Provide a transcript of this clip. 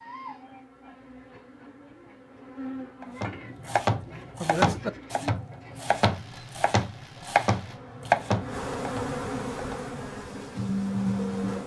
Okay, that's